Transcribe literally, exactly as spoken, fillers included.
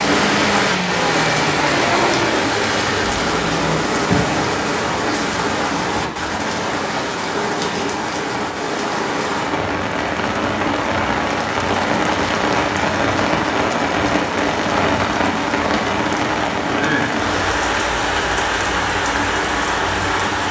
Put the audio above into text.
mm